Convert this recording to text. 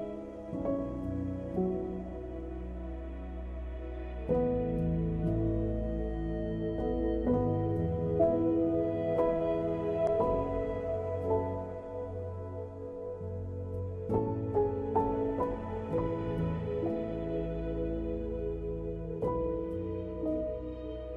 (no speech)